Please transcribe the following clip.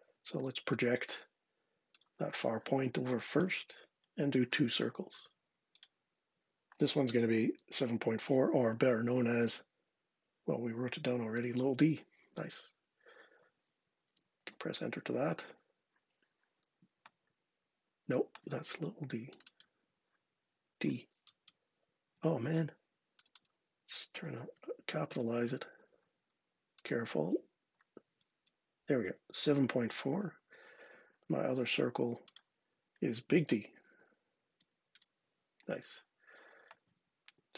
So let's project that far point over first and do 2 circles. This one's going to be 7.4, or better known as, well, we wrote it down already, little d. Nice. Press enter to that. Nope, that's little d. D. Oh man, let's try to capitalize it. Careful. There we go, 7.4. My other circle is big D. Nice.